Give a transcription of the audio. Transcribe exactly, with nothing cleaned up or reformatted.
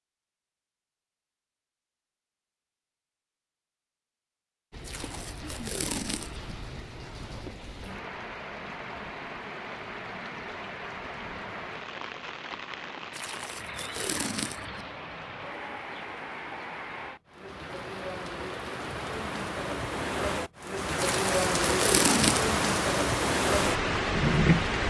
(no speech)